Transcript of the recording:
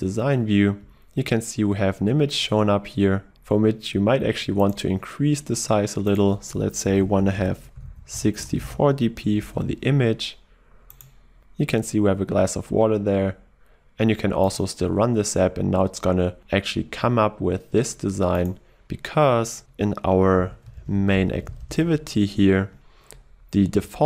design view, you can see we have an image shown up here from which you might actually want to increase the size a little. So let's say we want to have 64 dp for the image. You can see we have a glass of water there, and you can also still run this app, and now it's gonna actually come up with this design, because in our main activity here, the default